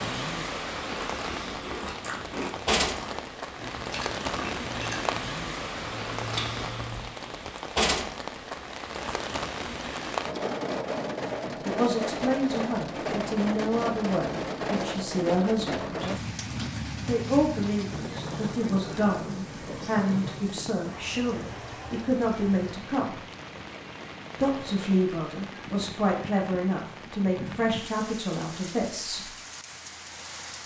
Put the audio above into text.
It was explained to her that in no other way could she see her husband. They all believed that he was gone, and if so, surely he could not be made to come. Dr. Fleabody was quite clever enough to make a fresh capital out of this.